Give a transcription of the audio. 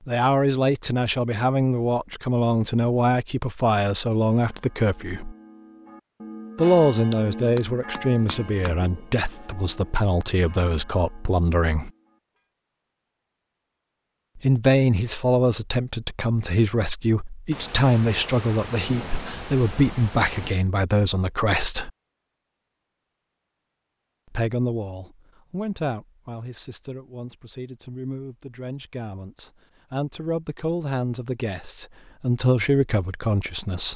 The hour is late and I shall be having the watch come along to know why I keep a fire so long after the curfew. The laws in those days were extremely severe, and death was the penalty of those caught plundering. In vain his followers attempted to come to his rescue. Each time they struggled up the heap, they were beaten back again by those on the crest. Peg on the wall went out while his sister at once proceeded to remove the drenched garments and to rub the cold hands of the guests until she recovered consciousness.